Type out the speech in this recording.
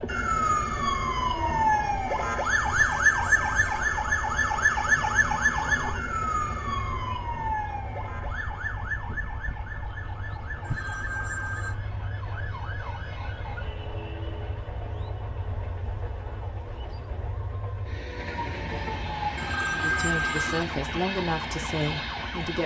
To the surface long enough to say and to get